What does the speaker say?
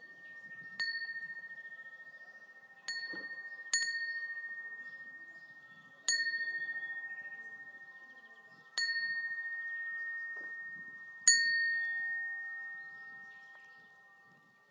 (no speech)